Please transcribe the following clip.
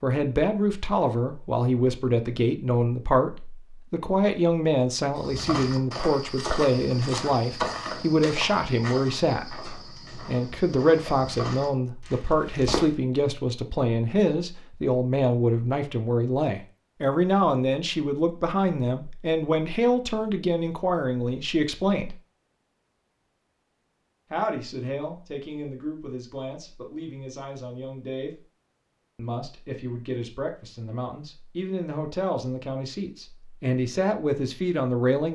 For had Bad Rufe Tolliver, while he whispered at the gate, known the part, the quiet young man silently seated in the porch would play in his life, he would have shot him where he sat. And could the Red Fox have known the part his sleeping guest was to play in his, the old man would have knifed him where he lay. Every now and then she would look behind them, and when Hale turned again inquiringly, she explained. "Howdy," said Hale, taking in the group with his glance, but leaving his eyes on young Dave. Must, if he would get his breakfast in the mountains, even in the hotels and the county seats. And he sat with his feet on the railing